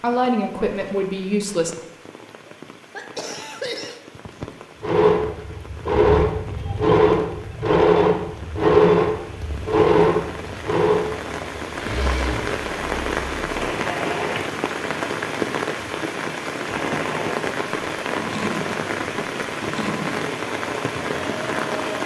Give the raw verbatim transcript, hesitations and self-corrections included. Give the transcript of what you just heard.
Our lighting equipment would be useless.